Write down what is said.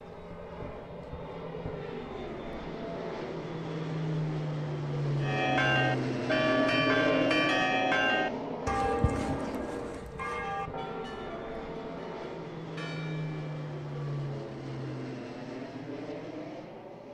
(no speech)